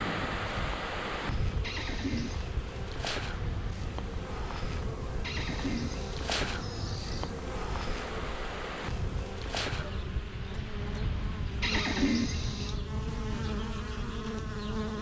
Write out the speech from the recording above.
(no speech)